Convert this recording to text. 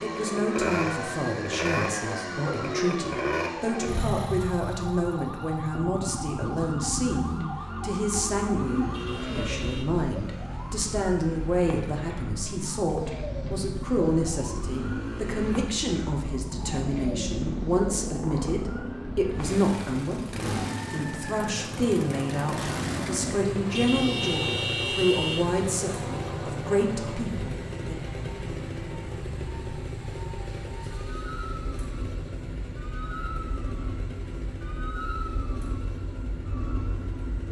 It was no time for folly, she answered, or entreaty, though to part with her at a moment when her modesty alone seemed, to his sanguine creation of mind, to stand in the way of the happiness he sought, was a cruel necessity. The conviction of his determination once admitted, it was not unwelcome, and Thrush being laid out, was spreading general joy through a wide circle of great people.